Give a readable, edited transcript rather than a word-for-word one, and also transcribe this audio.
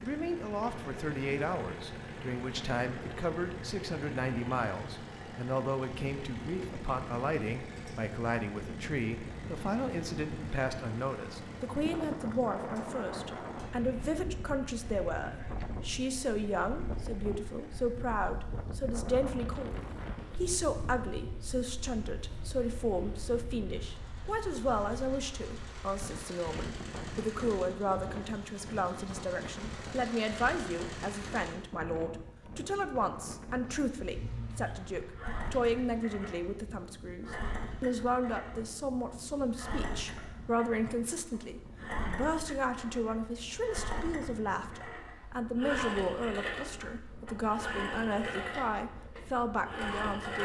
It remained aloft for 38 hours, during which time it covered 690 miles, and although it came to grief upon alighting by colliding with a tree, the final incident passed unnoticed. The Queen had the dwarf on first, and a vivid contrast they were. She so young, so beautiful, so proud, so disdainfully cool. He so ugly, so stunted, so deformed, so fiendish. Quite as well as I wish to, answered Sir Norman, with a cool and rather contemptuous glance in his direction. Let me advise you, as a friend, my lord, to tell at once, and truthfully, said the Duke, toying negligently with the thumbscrews. He has wound up this somewhat solemn speech, rather inconsistently, bursting out into one of his shrillest peals of laughter, and the miserable Earl of Gloucester, with a gasping, unearthly cry, fell back in the arms of the